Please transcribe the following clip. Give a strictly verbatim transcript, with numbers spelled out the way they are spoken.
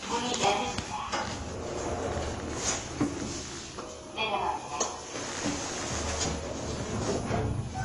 (no speech)